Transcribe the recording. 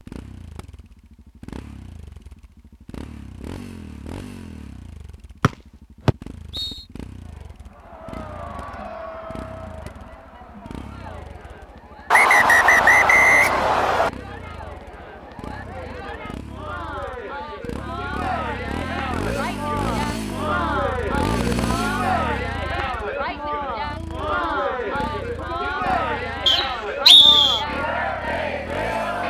(no speech)